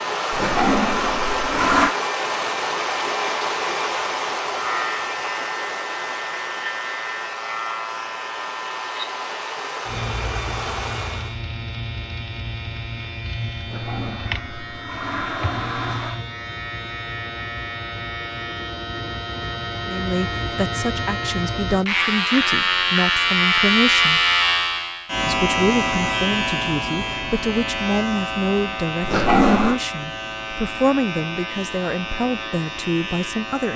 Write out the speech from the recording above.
Namely, that such actions be done from duty, not from inclination, as which really conform to duty, but to which men have no direct inclination, performing them because they are impelled thereto by some other